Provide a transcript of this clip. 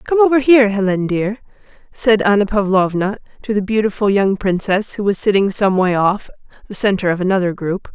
"Come over here, Hélène dear," said Anna Pavlovna to the beautiful young princess who was sitting some way off, the center of another group.